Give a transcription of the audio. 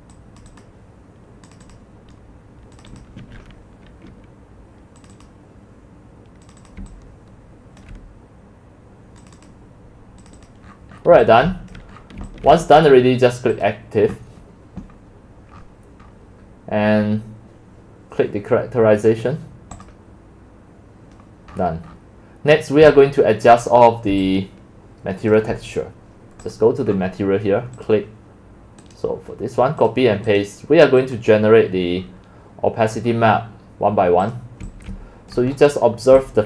Alright, done. Once done already, just click active and click the characterization. Done. Next, we are going to adjust all of the material texture. Just go to the material here, click. So for this one, copy and paste. We are going to generate the opacity map one by one. So you just observe the